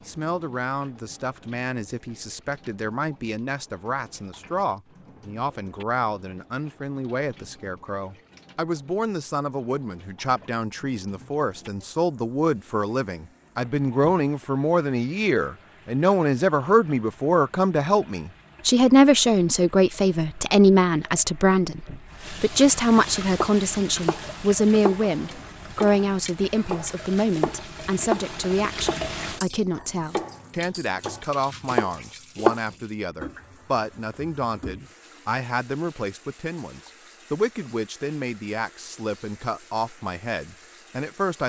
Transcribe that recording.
smelled around the stuffed man as if he suspected there might be a nest of rats in the straw, and he often growled in an unfriendly way at the Scarecrow. I was born the son of a woodman who chopped down trees in the forest and sold the wood for a living. I've been groaning for more than a year, and no one has ever heard me before or come to help me." She had never shown so great favour to any man as to Brandon, but just how much of her condescension was a mere whim, growing out of the impulse of the moment and subject to reaction, I could not tell. Tantidax cut off my arms, one after the other, but, nothing daunted, I had them replaced with tin ones. The wicked witch then made the axe slip and cut off my head, and at first I